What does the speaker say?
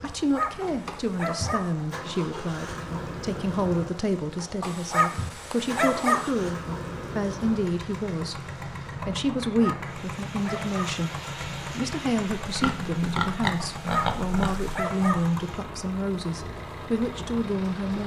I do not care to understand, she replied, taking hold of the table to steady herself, for she thought him cruel, as indeed he was, and she was weak with her indignation. Mr. Hale had preceded them into the house, while Margaret was lingering to pluck some roses, with which to adorn her